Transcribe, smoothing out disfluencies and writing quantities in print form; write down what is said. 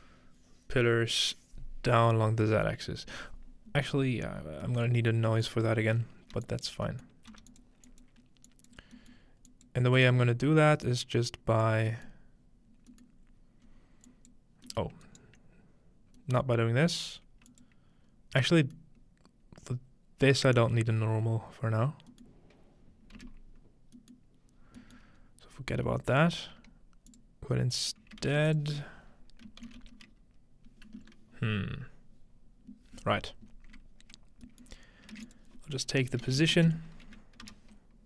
pillars down along the z-axis. Actually, I'm gonna need a noise for that again, but that's fine. And the way I'm gonna do that is just by... oh, not by doing this. Actually, for this I don't need a normal for now. So forget about that. But instead... right. I'll just take the position